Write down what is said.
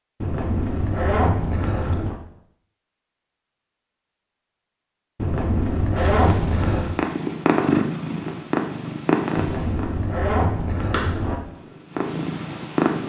(no speech)